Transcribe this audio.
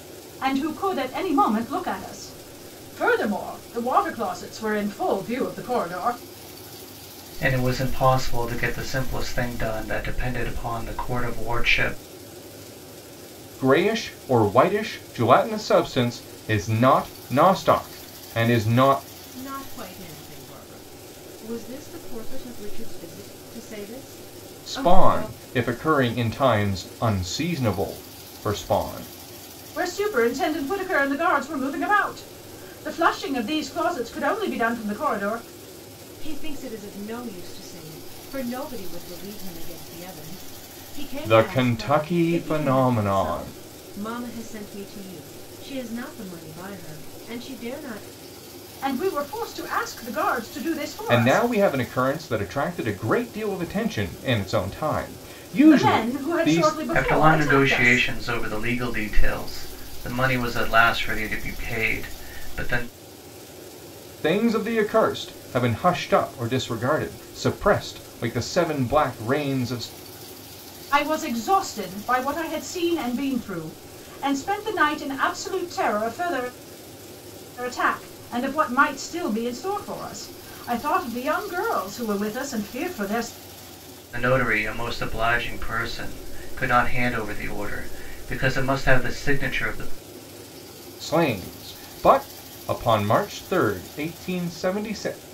and who could at any moment look at us. Furthermore, the water closets were in full view of the corridor. And it was impossible to get the simplest thing done that depended upon the court of wardship. Grayish or whitish gelatinous substance is not nostoc, and is not... Not quite anything, Barbara. Was this the purpose of Richard's visit, to say this? Spawn, if occurring in times unseasonable for spawn. Where Superintendent Whitaker and the guards were moving about. The flushing of these closets could only be done from the corridor. He thinks it is of no use to say it, for nobody would believe him against the evidence. He came the Kentucky phenomenon. Mama has sent me to you. She has not the money by her, and she dare not... And we were forced to ask the guards to do this for us. And now we have an occurrence that attracted a great deal of attention in its own time. Usually, after long negotiations over the legal details, the money was at last ready to be paid, but then... Things of the accursed have been hushed up or disregarded, suppressed like the 7 black rains of... I was exhausted by what I had seen and been through, and spent the night in absolute terror of further attack, and of what might still be in store for us. I thought of the young girls who were with us and feared for their... The notary, a most obliging person, could not hand over the order, because it must have the signature of the... Slayings. But, upon March 3rd, 1876...